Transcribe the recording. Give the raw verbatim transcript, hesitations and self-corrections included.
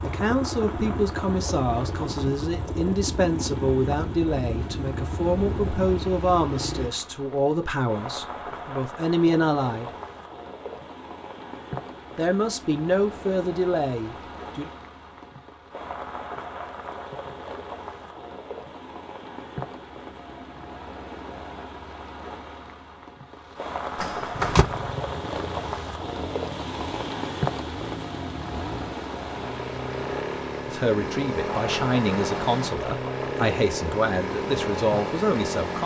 The Council of People's Commissars considers it indispensable without delay to make a formal proposal of armistice to all the powers, both enemy and allied. There must be no further delay. Do her retrieve it by shining as a consular. I hasten to add that this resolve was only self-conscious.